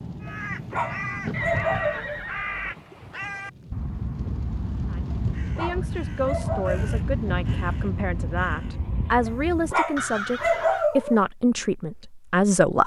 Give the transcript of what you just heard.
The Youngster's Ghost Story was a good nightcap compared to that. As realistic in subject, if not in treatment, as Zola.